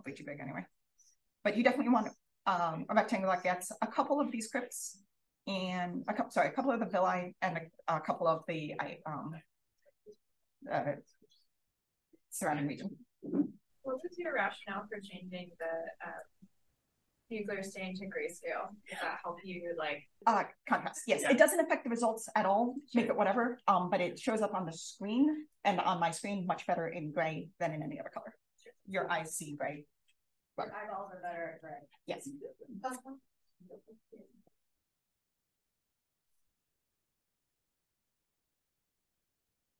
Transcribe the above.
way too big anyway. But you definitely want a rectangle that gets a couple of these crypts and a couple of the villi and a couple of the surrounding region. What was your rationale for changing the nuclear stain to grayscale? Does that help you like contrast? Yes, it doesn't affect the results at all. Make it whatever, but it shows up on the screen and on my screen much better in gray than in any other color. Your eyes see gray. Your eyeballs are better at gray. Yes.